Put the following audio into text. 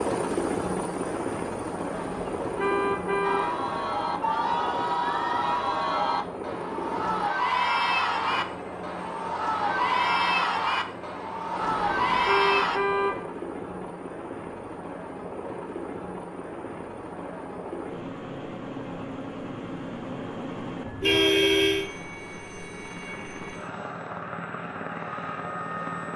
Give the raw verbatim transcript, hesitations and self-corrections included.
(no speech)